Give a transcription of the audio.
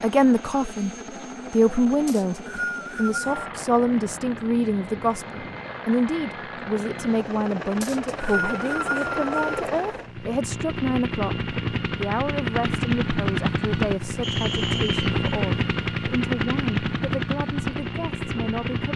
Again the coffin, the open window, and the soft, solemn, distinct reading of the gospel. And indeed, was it to make wine abundant for weddings he had come down to earth? It had struck 9 o'clock, the hour of rest and repose after a day of such agitation for all. Into wine, that the gladness of the guests may not be